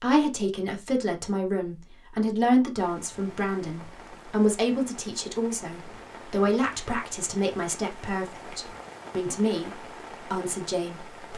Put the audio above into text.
I had taken a fiddler to my room and had learned the dance from Brandon and was able to teach it also, though I lacked practice to make my step perfect. "To me," answered Jane,